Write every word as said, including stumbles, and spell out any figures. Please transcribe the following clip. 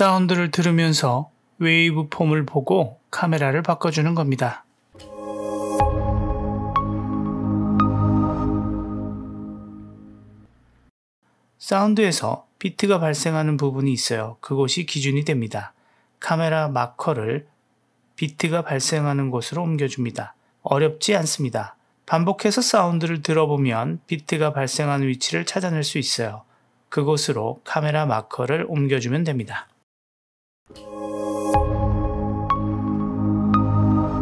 사운드를 들으면서 웨이브 폼을 보고 카메라를 바꿔주는 겁니다. 사운드에서 비트가 발생하는 부분이 있어요. 그곳이 기준이 됩니다. 카메라 마커를 비트가 발생하는 곳으로 옮겨줍니다. 어렵지 않습니다. 반복해서 사운드를 들어보면 비트가 발생하는 위치를 찾아낼 수 있어요. 그곳으로 카메라 마커를 옮겨주면 됩니다.